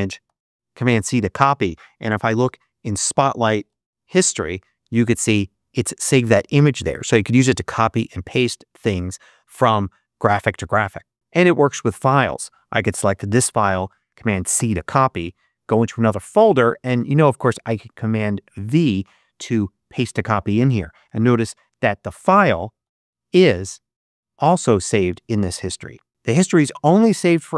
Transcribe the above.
Command C to copy. And if I look in Spotlight history, you could see it's saved that image there. So you could use it to copy and paste things from graphic to graphic. And it works with files. I could select this file, Command C to copy, go into another folder, and of course, I could Command V to paste a copy in here. And notice that the file is also saved in this history. The history is only saved for